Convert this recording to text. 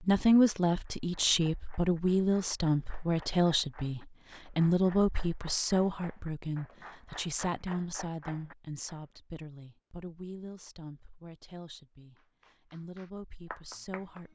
Nothing was left to each sheep but a wee little stump where a tail should be, and Little Bo Peep was so heartbroken that she sat down beside them and sobbed bitterly. But a wee little stump where a tail should be, and Little Bo Peep was so heartbroken